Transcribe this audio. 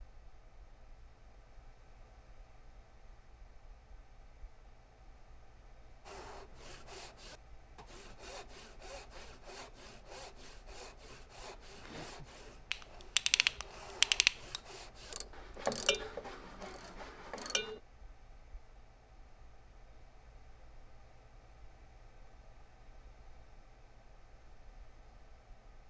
(no speech)